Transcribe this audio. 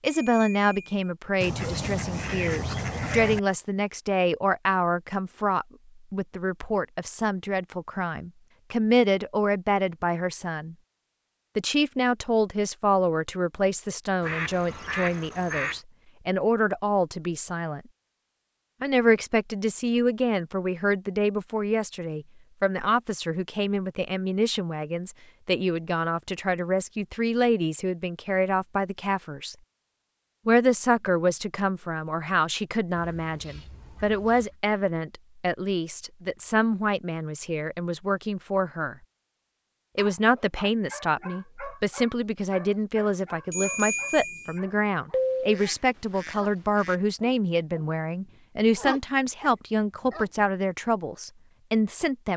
Isabella now became a prey to distressing fears, dreading lest the next day or hour come fraught with the report of some dreadful crime, committed or abetted by her son. The chief now told his follower to replace the stone and join the others, and ordered all to be silent. "I never expected to see you again, for we heard the day before yesterday from the officer who came in with the ammunition wagons that you had gone off to try to rescue 3 ladies who had been carried off by the Kaffirs." Where the succor was to come from or how she could not imagine, but it was evident at least that some white man was here and was working for her. "It was not the pain that stopped me, but simply because I didn't feel as if I could lift my foot from the ground." A respectable colored barber whose name he had been wearing, and who sometimes helped young culprits out of their troubles, and sent them